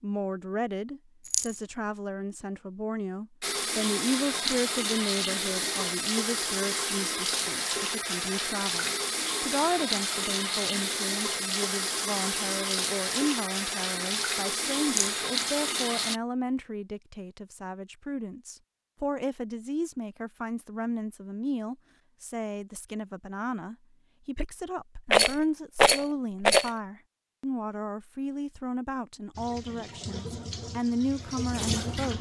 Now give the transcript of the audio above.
more dreaded, says the traveler in central Borneo, than the evil spirits of the neighborhood are the evil spirits used the streets which accompany travelers. To guard against the baneful influence exerted voluntarily or involuntarily by strangers is therefore an elementary dictate of savage prudence. For if a disease-maker finds the remnants of a meal, say the skin of a banana, he picks it up and burns it slowly in the fire. Water are freely thrown about in all directions, and the newcomer and the boat